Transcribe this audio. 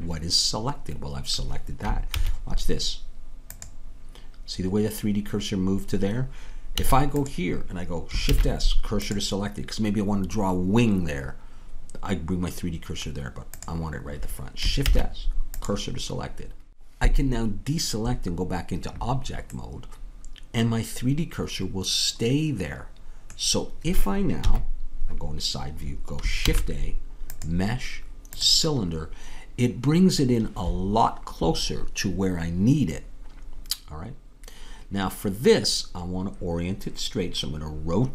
what is selected? Well, I've selected that. Watch this. See the way the 3D cursor moved to there? If I go here and I go Shift S, cursor to selected, because maybe I want to draw a wing there, I bring my 3D cursor there, but I want it right at the front. Shift S, cursor to selected. I can now deselect and go back into object mode, and my 3D cursor will stay there. So if I now, I'm going to side view, go Shift A, mesh, cylinder, it brings it in a lot closer to where I need it. All right. Now for this, I want to orient it straight, so I'm going to rotate